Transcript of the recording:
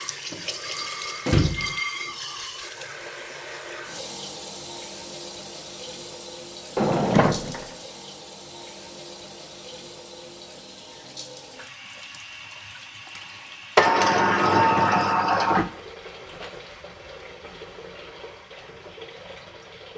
(no speech)